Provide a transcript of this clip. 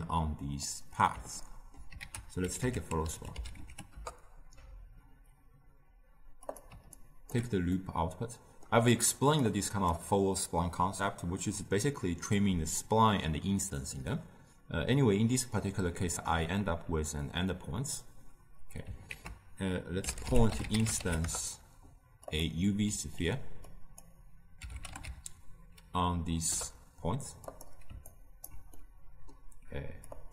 on these paths. So let's take a follow swap. Take the loop output. I've explained this kind of follow spline concept, which is basically trimming the spline and the instancing them. Anyway, in this particular case, I end up with an endpoints. Okay, let's point instance a UV sphere on these points. Okay,